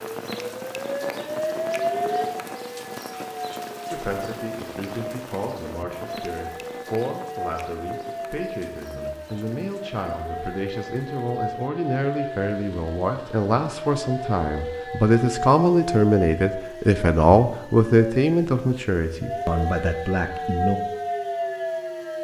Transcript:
Frequently called the martial spirit, or, latterly, patriotism. In the male child, the predaceous interval is ordinarily fairly well marked and lasts for some time, but it is commonly terminated, if at all, with the attainment of maturity. By that black enoch